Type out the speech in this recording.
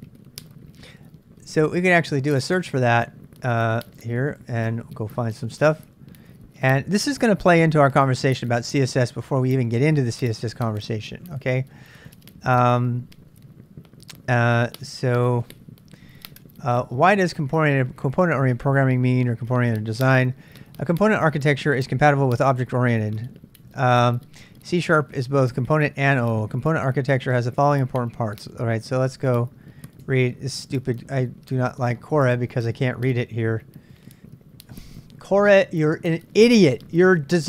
So we can actually do a search for that here and go find some stuff. And this is going to play into our conversation about CSS before we even get into the CSS conversation, okay? Why does component-oriented programming mean, or component-oriented design? A component architecture is compatible with object-oriented. C# is both component and O. Component architecture has the following important parts. All right, so let's go read this stupid. I do not like Cora because I can't read it here. Cora, you're an idiot. You're